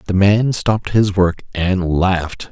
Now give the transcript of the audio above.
The man stopped his work and laughed.